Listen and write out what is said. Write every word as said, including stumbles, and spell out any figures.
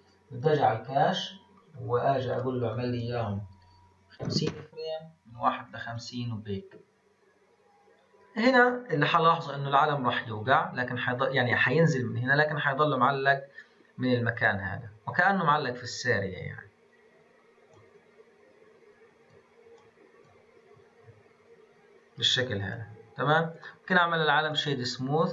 بدي اجي على الكاش واجي اقول له اعمل لي اياهم خمسين فريم من واحد لخمسين وبيك. هنا اللي حلاحظه انه العلم راح يوقع، لكن حيضل يعني حينزل من هنا، لكن حيضل معلق من المكان هذا وكأنه معلق في السارية يعني. بالشكل هذا تمام. ممكن اعمل العلم شيد سموث